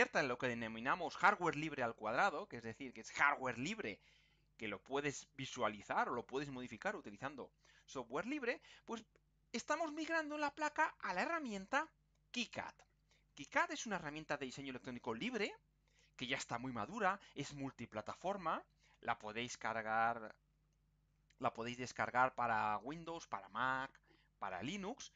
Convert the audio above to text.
en lo que denominamos hardware libre al cuadrado, que es decir, que es hardware libre que lo puedes visualizar o lo puedes modificar utilizando software libre, pues estamos migrando la placa a la herramienta KiCad. KiCad es una herramienta de diseño electrónico libre, que ya está muy madura, es multiplataforma, la podéis descargar para Windows, para Mac, para Linux,